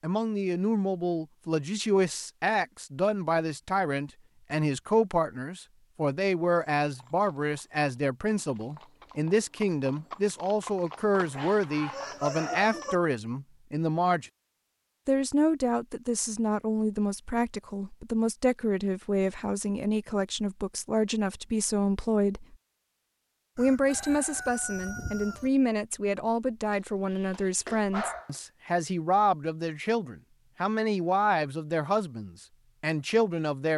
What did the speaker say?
Among the innumerable flagitious acts done by this tyrant and his co-partners, for they were as barbarous as their principal, in this kingdom, this also occurs worthy of an aphorism in the margin. There is no doubt that this is not only the most practical, but the most decorative way of housing any collection of books large enough to be so employed. We embraced him as a specimen, and in 3 minutes we had all but died for one another's friends. Has he robbed of their children? How many wives of their husbands, and children of their